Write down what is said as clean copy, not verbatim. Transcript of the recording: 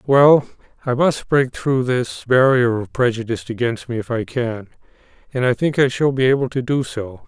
Well, I must break through this barrier of prejudice against me if I can, and I think I shall be able to do so.